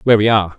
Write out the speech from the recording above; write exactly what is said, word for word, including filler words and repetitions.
where we are.